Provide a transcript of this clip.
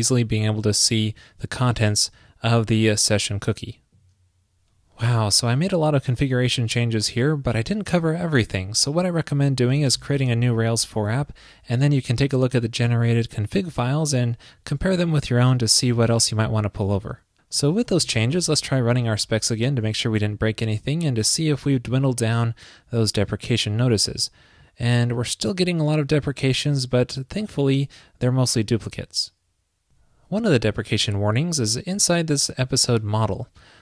easily being able to see the contents of the session cookie. Wow, so I made a lot of configuration changes here, but I didn't cover everything. So what I recommend doing is creating a new Rails 4 app, and then you can take a look at the generated config files and compare them with your own to see what else you might want to pull over. So with those changes, let's try running our specs again to make sure we didn't break anything and to see if we've dwindled down those deprecation notices. And we're still getting a lot of deprecations, but thankfully they're mostly duplicates. One of the deprecation warnings is inside this episode model.